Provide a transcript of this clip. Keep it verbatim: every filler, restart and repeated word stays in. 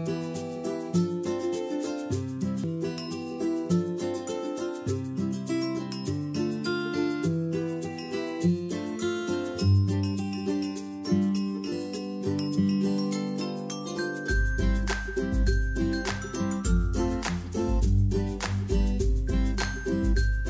(no speech)